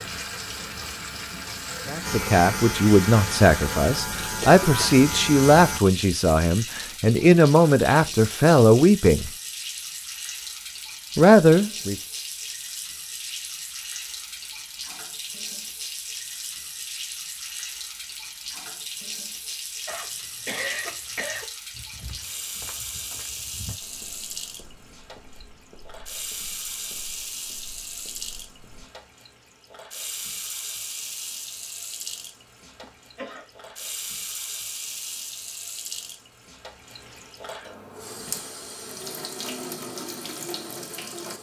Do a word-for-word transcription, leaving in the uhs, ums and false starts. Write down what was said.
The calf which he would not sacrifice. I perceived she laughed when she saw him, and in a moment after fell a-weeping. Rather,